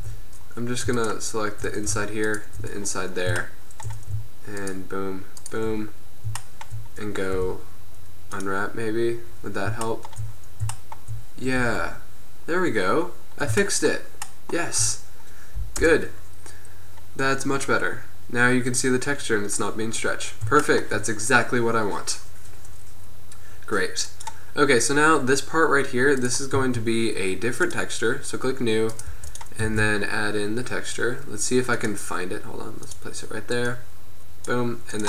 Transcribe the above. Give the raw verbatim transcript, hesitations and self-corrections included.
I'm just gonna select the inside here, the inside there, and boom, boom, and go unwrap maybe. Would that help? Yeah, there we go. I fixed it. Yes, good. That's much better. Now you can see the texture and it's not being stretched. Perfect, that's exactly what I want. Great. Okay, so now this part right here, this is going to be a different texture. So click new and then add in the texture. Let's see if I can find it. Hold on, let's place it right there. Boom, and